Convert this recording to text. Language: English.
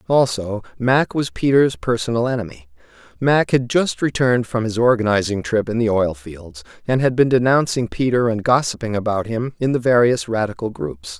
Also, Mac was Peter's personal enemy. Mac had just returned from his organizing trip in the oil fields and had been denouncing Peter and gossiping about him in the various radical groups.